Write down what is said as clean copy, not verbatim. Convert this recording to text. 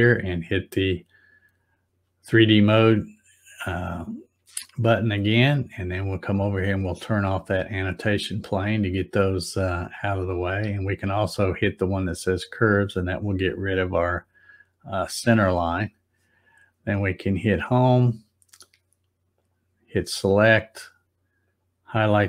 here and hit the 3D mode button again, and then we'll come over here and we'll turn off that annotation plane to get those out of the way. And we can also hit the one that says curves, and that will get rid of our center line. Then we can hit home, hit select, highlight